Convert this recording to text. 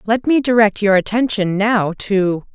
Let me direct your attention now to